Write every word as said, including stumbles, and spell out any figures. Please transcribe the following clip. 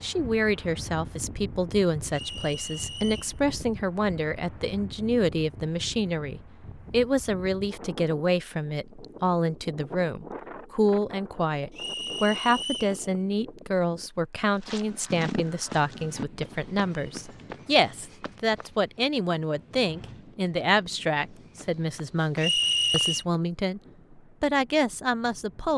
She wearied herself, as people do in such places, in expressing her wonder at the ingenuity of the machinery. It was a relief to get away from it all into the room, cool and quiet, where half a dozen neat girls were counting and stamping the stockings with different numbers. "Yes, that's what anyone would think, in the abstract," said Missus Munger. "Missus Wilmington, but I guess I must oppose